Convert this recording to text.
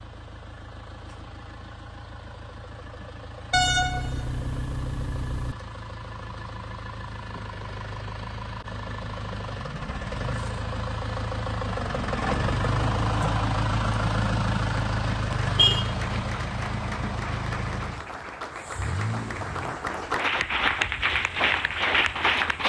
(no speech)